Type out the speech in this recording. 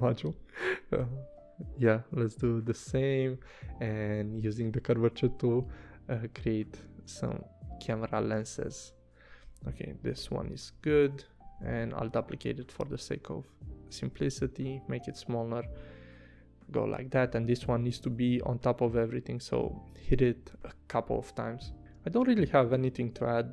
module. Yeah, let's do the same, and using the curvature tool, create some camera lenses. Okay, this one is good, and I'll duplicate it for the sake of simplicity, make it smaller, go like that. And this one needs to be on top of everything, so hit it a couple of times. I don't really have anything to add